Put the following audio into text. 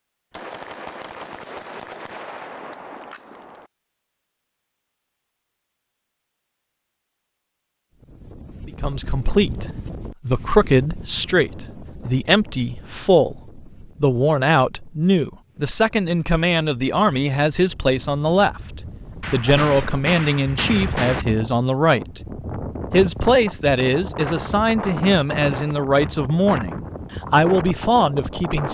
Becomes complete, the crooked straight, the empty full, the worn out new. The second in command of the army has his place on the left. The general commanding in chief has his on the right. His place, that is assigned to him as in the rites of mourning. I will be fond of keeping